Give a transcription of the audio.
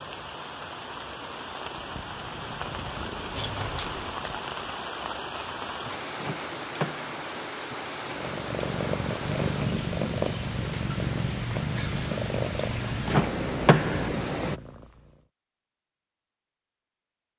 (no speech)